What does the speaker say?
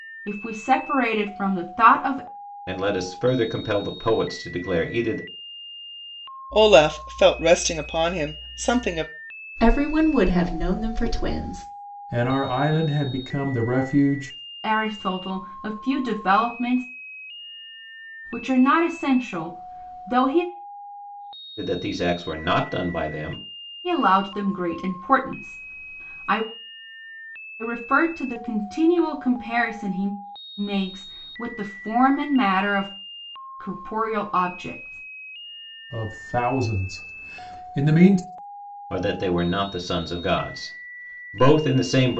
if we separate it from the thought of... And let us further compel the poets to declare either... Olaf felt resting upon him something of... Everyone would have known them for twins. And our island had become the refuge... Aristotle, a few developments which are not essential, though he... that these acts were not done by them. He allowed them great importance. I referred to the continual comparison he makes with the form and matter of corporeal objects. Of thousands. In the meantime... Or that they were not the sons of gods. Both in the same